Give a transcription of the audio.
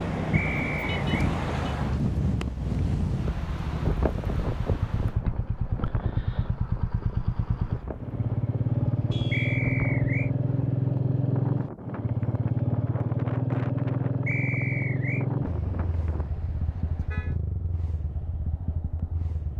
(no speech)